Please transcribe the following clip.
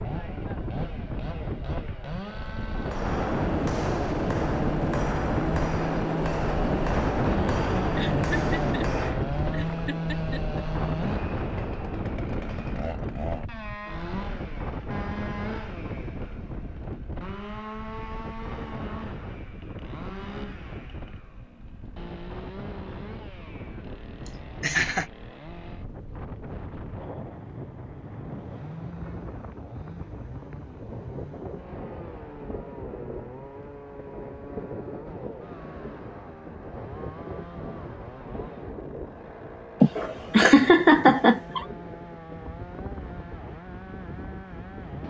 (no speech)